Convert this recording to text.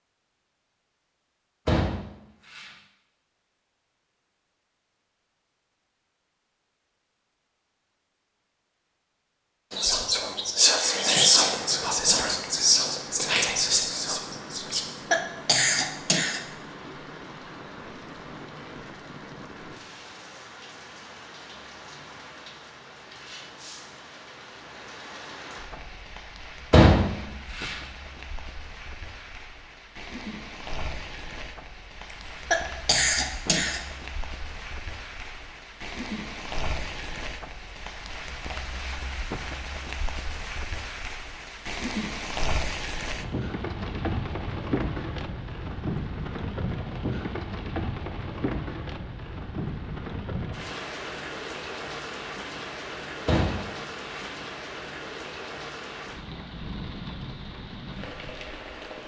(no speech)